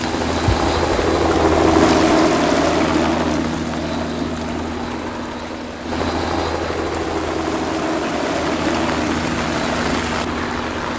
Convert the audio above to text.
(no speech)